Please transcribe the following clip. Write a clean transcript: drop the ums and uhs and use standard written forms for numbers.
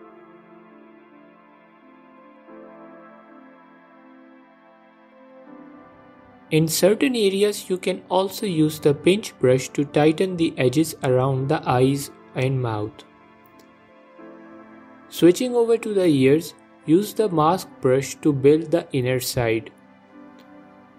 In certain areas, you can also use the pinch brush to tighten the edges around the eyes and mouth. Switching over to the ears, use the mask brush to build the inner side.